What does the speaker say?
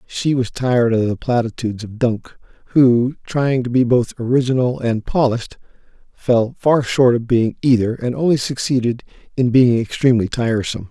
She was tired of the platitudes of Dunk, who, trying to be both original and polished, fell far short of being either and only succeeded in being extremely tiresome.